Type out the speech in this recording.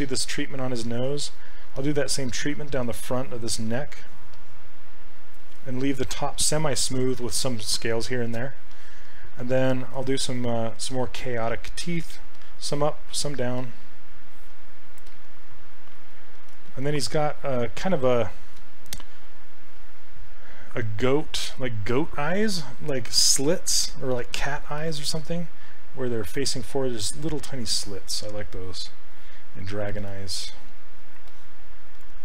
See this treatment on his nose? I'll do that same treatment down the front of this neck and leave the top semi-smooth with some scales here and there. And then I'll do some more chaotic teeth, some up, some down. And then he's got kind of a goat, like goat eyes, like slits, or like cat eyes or something, where they're facing forward. There's little tiny slits. I like those. And dragon eyes.